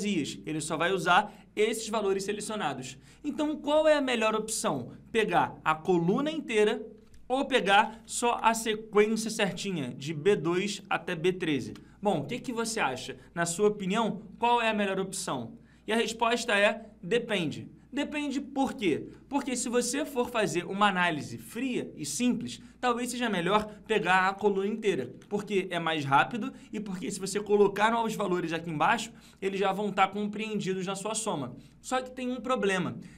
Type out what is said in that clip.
Ele só vai usar esses valores selecionados. Então, qual é a melhor opção? Pegar a coluna inteira ou pegar só a sequência certinha, de B2 até B13? Bom, o que você acha? Na sua opinião, qual é a melhor opção? E a resposta é: depende. Depende por quê? Porque se você for fazer uma análise fria e simples, talvez seja melhor pegar a coluna inteira, porque é mais rápido e porque se você colocar novos valores aqui embaixo, eles já vão estar compreendidos na sua soma. Só que tem um problema.